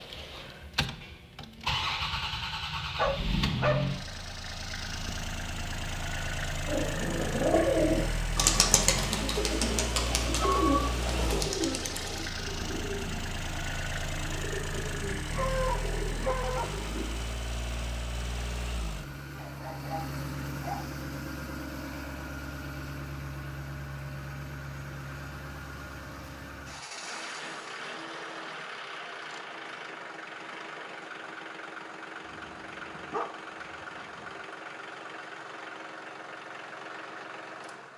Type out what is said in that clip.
(no speech)